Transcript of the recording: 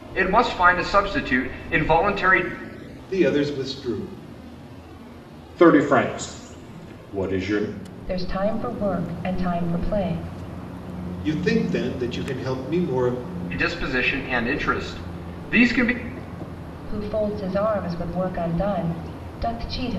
It must find a substitute in voluntary... The others withdrew. 30 francs. What is your... There's time for work and time for play. You think, then, that you can help me more... Disposition and interest. These can be... Who folds his arms with work undone, doth cheat